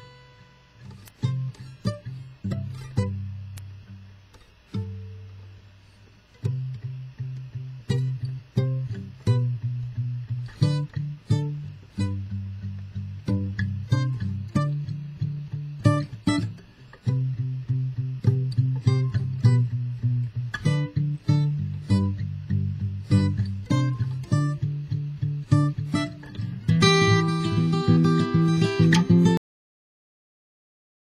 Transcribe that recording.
(no speech)